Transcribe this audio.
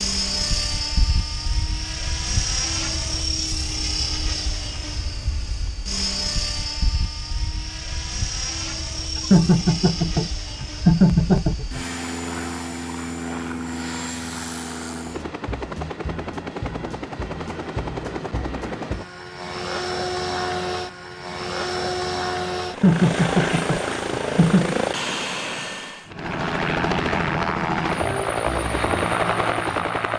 (no speech)